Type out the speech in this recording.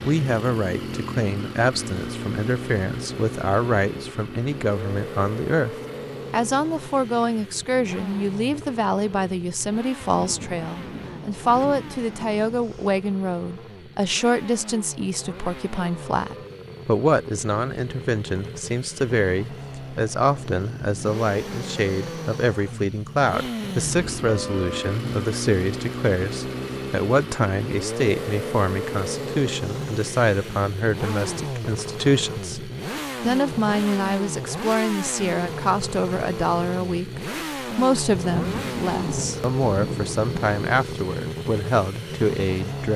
We have a right to claim abstinence from interference with our rights from any government on the earth. As on the foregoing excursion, you leave the valley by the Yosemite Falls Trail and follow it to the Tioga Wagon Road, a short distance east of Porcupine Flat. But what is non-intervention seems to vary as often as the light and shade of every fleeting cloud. The 6th resolution of the series declares at what time a state may form a constitution and decide upon her domestic institutions. None of mine when I was exploring the Sierra cost over $1 a week. Most of them less. No more for some time afterward when held to a